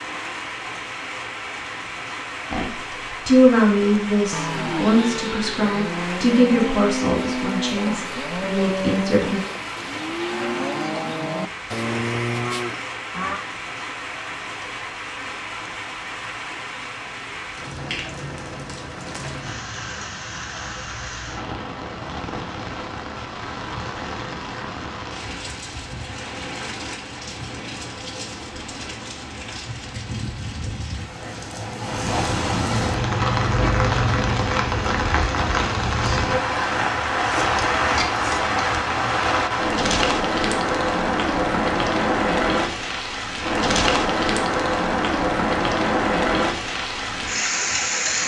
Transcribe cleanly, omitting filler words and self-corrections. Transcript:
Do allow me this once to prescribe, to give your poor soul this one chance, and make answer him.